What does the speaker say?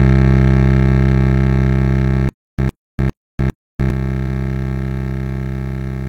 (no speech)